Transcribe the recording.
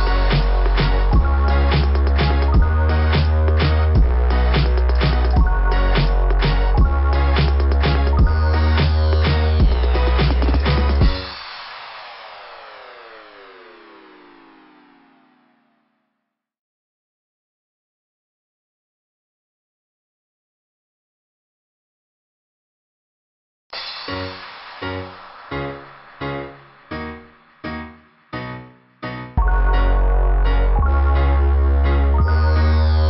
(no speech)